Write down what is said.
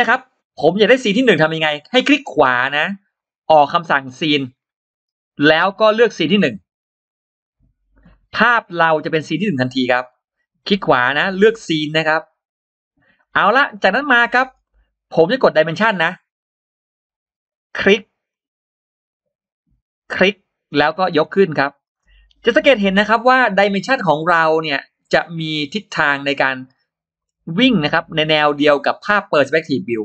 ครับผมอยากได้ซีนที่1ทำยังไงให้คลิกขวานะออกคำสั่งซีนแล้วก็เลือกซีนที่1ภาพเราจะเป็นซีนที่1ทันทีครับคลิกขวานะเลือกซีนนะครับเอาละจากนั้นมาครับผมจะกด Dimension นะคลิกแล้วก็ยกขึ้นครับจะสังเกตเห็นนะครับว่า Dimension ของเราเนี่ยจะมีทิศทางในการวิ่งนะครับในแนวเดียวกับภาพ Perspective View